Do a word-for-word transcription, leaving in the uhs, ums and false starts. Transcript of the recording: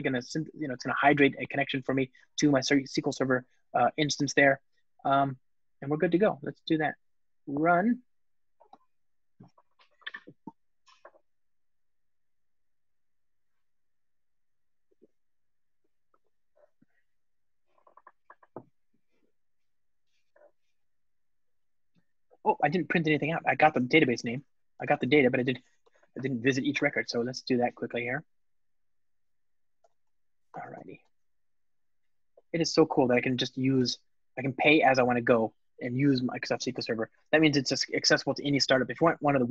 going to, you know, it's going to hydrate a connection for me to my S Q L Server uh, instance there. Um, and we're good to go. Let's do that. Run. Oh, I didn't print anything out. I got the database name. I got the data, but I didn't, I didn't visit each record. So let's do that quickly here. Alrighty. It is so cool that I can just use, I can pay as I want to go and use Microsoft S Q L Server. That means it's accessible to any startup. If you want one of the